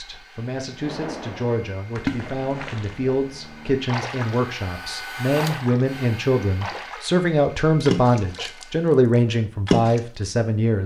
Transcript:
from Massachusetts to Georgia were to be found in the fields, kitchens, and workshops, men, women, and children serving out terms of bondage, generally ranging from 5 to 7 years.